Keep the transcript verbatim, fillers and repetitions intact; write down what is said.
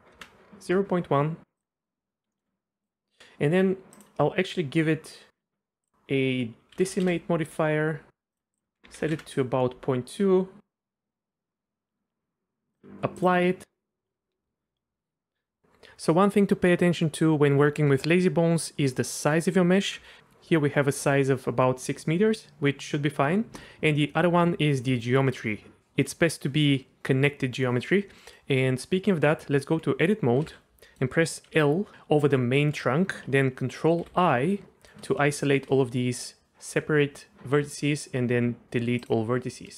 zero point one. And then I'll actually give it a decimate modifier, set it to about zero point two, apply it. So one thing to pay attention to when working with lazybones is the size of your mesh. Here we have a size of about six meters, which should be fine. And the other one is the geometry. It's best to be connected geometry. And speaking of that, let's go to edit mode and press L over the main trunk, then control I to isolate all of these separate vertices and then delete all vertices.